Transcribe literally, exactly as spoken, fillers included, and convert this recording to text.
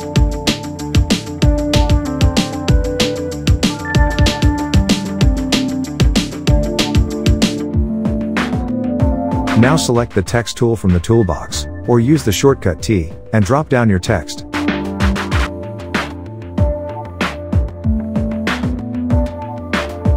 Now select the text tool from the toolbox, or use the shortcut T, and drop down your text.